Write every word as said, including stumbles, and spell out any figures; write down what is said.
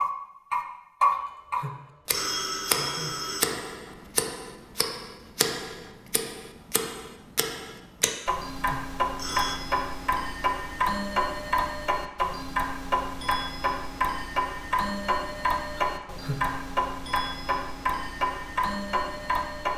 (no speech)